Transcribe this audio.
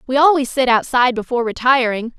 We always sit outside before retiring.